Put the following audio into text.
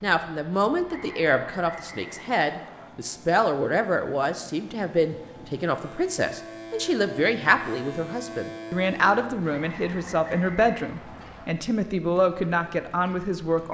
Now from the moment that the Arab cut off the snake's head, the spell, or whatever it was, seemed to have been taken off the princess, and she lived very happily with her husband. She ran out of the room and hid herself in her bedroom, and Timothy below could not get on with his work